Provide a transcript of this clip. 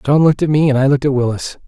Dawn looked at me and I looked at Willis.